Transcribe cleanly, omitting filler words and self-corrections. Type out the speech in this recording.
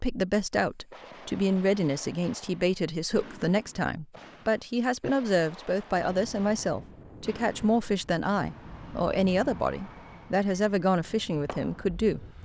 pick the best out to be in readiness against he baited his hook the next time. But he has been observed both by others and myself to catch more fish than I, or any other body, that has ever gone a-fishing with him could do.